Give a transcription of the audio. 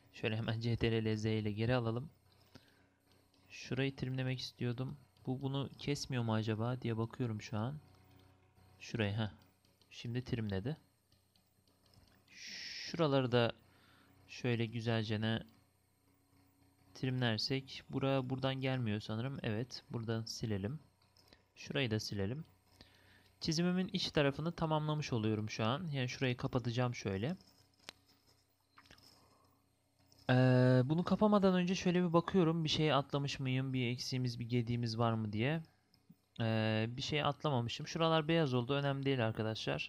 Şöyle hemen CTRL-Z ile geri alalım. Şurayı trimlemek istiyordum. Bu bunu kesmiyor mu acaba diye bakıyorum şu an. Şurayı şimdi trimledi. Şuraları da şöyle güzelce trimlersek. Buradan gelmiyor sanırım. Evet, buradan silelim. Şurayı da silelim. Çizimimin iç tarafını tamamlamış oluyorum şu an. Yani şurayı kapatacağım şöyle. Bunu kapamadan önce şöyle bir bakıyorum. Bir şey atlamış mıyım? Bir eksiğimiz, bir gediğimiz var mı diye. Bir şey atlamamışım. Şuralar beyaz oldu. Önemli değil arkadaşlar.